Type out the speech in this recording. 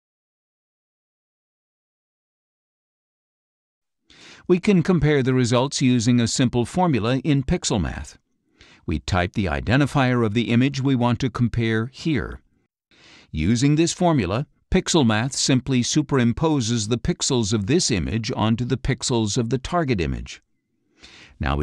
We can compare the results using a simple formula in Pixelmath. We type the identifier of the image we want to compare here. Using this formula, Pixelmath simply superimposes the pixels of this image onto the pixels of the target image. Now